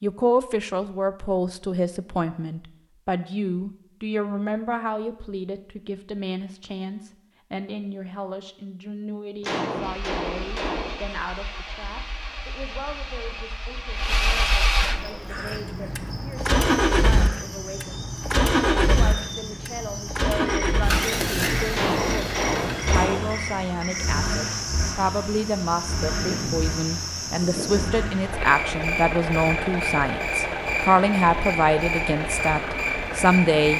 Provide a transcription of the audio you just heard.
Your co-officials were opposed to his appointment, but do you remember how you pleaded to give the man his chance, and in your hellish ingenuity saw your way, then out of the trap? It was well that there was this interest in the rage that fierce overrated. Otherwise, within the channel, his story would run into hydrocyanic acid, probably the most deadly poison, and the swiftest in its action that was known to science. Carling had provided against that. Someday,